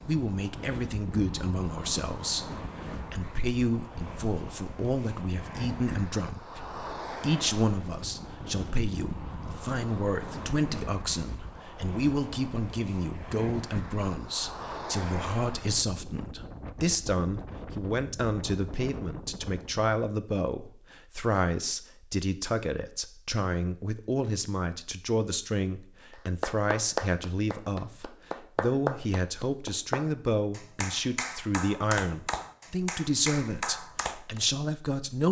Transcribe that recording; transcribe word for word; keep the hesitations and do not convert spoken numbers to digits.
We will make everything good among ourselves, and pay you in full for all that we have eaten and drunk. Each one of us shall pay you a fine worth twenty oxen, and we will keep on giving you gold and bronze till your heart is softened." This done, he went on to the pavement to make trial of the bow. Thrice did he tug at it, trying with all his might to draw the string, and thrice he had to leave off, though he had hoped to string the bow and shoot through the iron. "Think to deserve it, and shall have got no